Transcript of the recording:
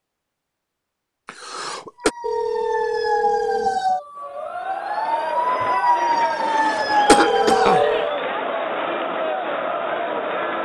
(no speech)